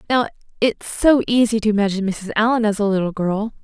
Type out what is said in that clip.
Now, it's so easy to imagine Mrs. Allen as a little girl.